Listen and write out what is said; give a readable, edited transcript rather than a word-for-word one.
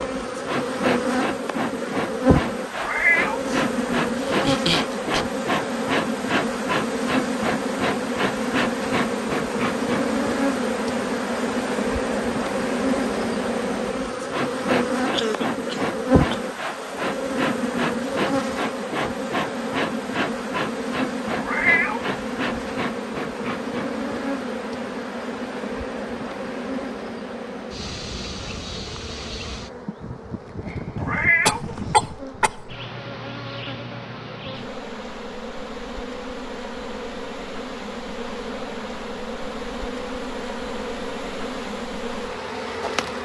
(no speech)